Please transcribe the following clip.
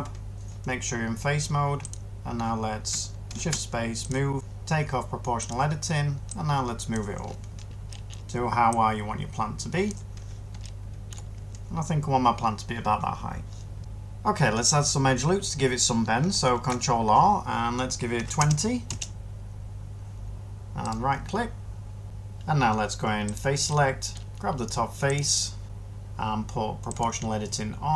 make sure you're in face mode, and now let's shift space, move, take off proportional editing, and now let's move it up to how you want your plant to be. And I think I want my plant to be about that height. Okay, let's add some edge loops to give it some bend, so Ctrl R, and let's give it 20. And right click. And now let's go in face select, grab the top face, and put proportional editing on.